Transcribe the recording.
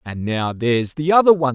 And now there's the other one